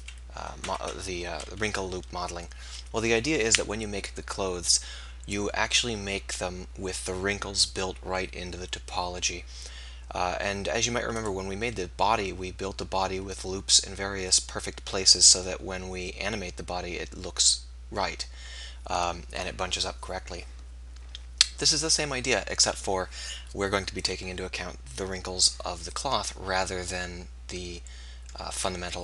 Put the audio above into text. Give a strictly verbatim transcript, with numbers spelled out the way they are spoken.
uh, the, uh, the wrinkle loop modeling? Well, the idea is that when you make the clothes, you actually make them with the wrinkles built right into the topology. Uh, and as you might remember, when we made the body, we built the body with loops in various perfect places so that when we animate the body, it looks right, um, and it bunches up correctly. This is the same idea, except for we're going to be taking into account the wrinkles of the cloth rather than the uh, fundamental